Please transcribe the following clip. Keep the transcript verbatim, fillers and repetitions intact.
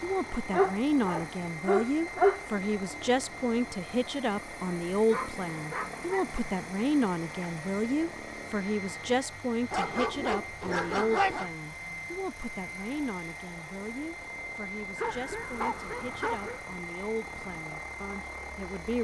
You won't put that rein on again, will you? For he was just going to hitch it up on the old plan. You won't put that rein on again, will you? For he was just going to hitch it up on the old plan. You won't put that rein on again, will you? For he was just going to hitch it up on the old plan. Um, it would be